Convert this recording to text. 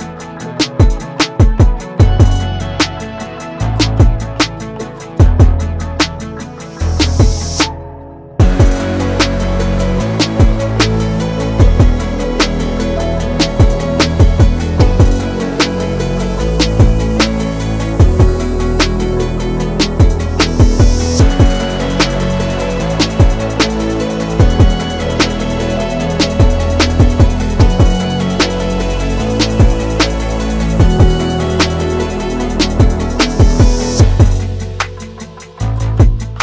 (no speech)